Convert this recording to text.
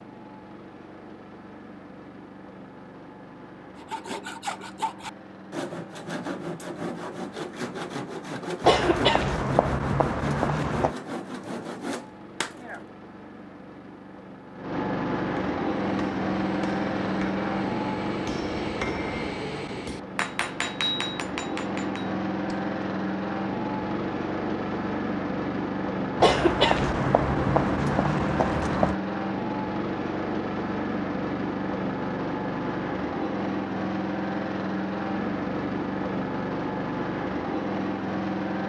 (no speech)